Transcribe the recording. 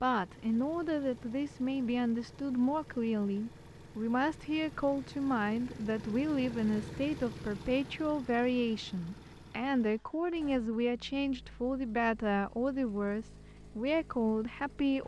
But in order that this may be understood more clearly, we must here call to mind that we live in a state of perpetual variation, and according as we are changed for the better or the worse, we are called happy